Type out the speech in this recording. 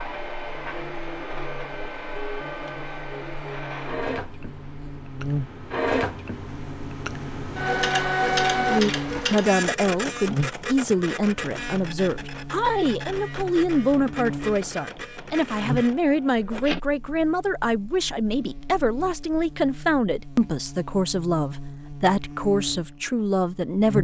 Madame L could easily enter it unobserved. "Hi, I'm Napoleon Bonaparte Froissart, and if I haven't married my great-great-grandmother, I wish I may be everlastingly confounded." Compass the course of love, that course of true love that never